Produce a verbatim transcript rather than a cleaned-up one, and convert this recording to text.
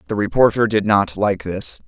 The reporter did not like this.